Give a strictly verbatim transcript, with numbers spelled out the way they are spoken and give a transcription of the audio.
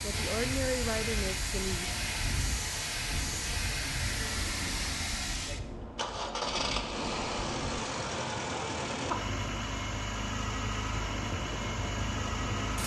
But the ordinary rider makes the lead.